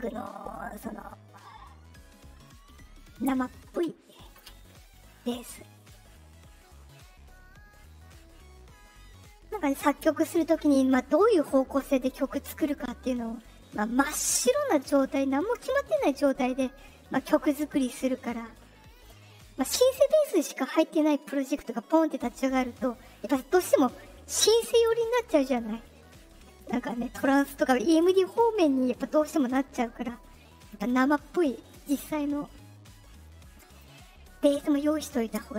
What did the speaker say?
クのその生っぽいベース。なんかね、作曲するときに、どういう方向性で曲作るかっていうのを、真っ白な状態、何も決まってない状態で、曲作りするから、シンセベースしか入ってないプロジェクトがポンって立ち上がると、やっぱどうしてもシンセ寄りになっちゃうじゃない。なんかね、トランスとか EMD 方面にやっぱどうしてもなっちゃうから、やっぱ生っぽい実際のベースも用意しといた方が